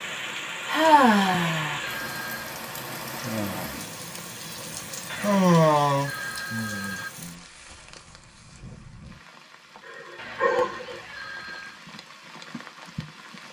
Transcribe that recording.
(no speech)